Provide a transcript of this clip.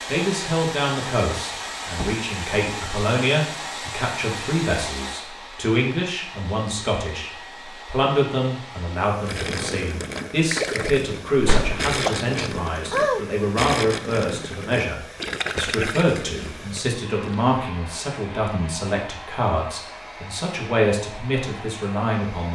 Davis held down the coast and, reaching Cape Apollonia, he captured 3 vessels, 2 English and 1 Scottish, plundered them and allowed them to proceed. This appeared to the crew such a hazardous enterprise that they were rather averse to the measure. This referred to consisted of the marking of several dozen selected cards in such a way as to permit of his relying upon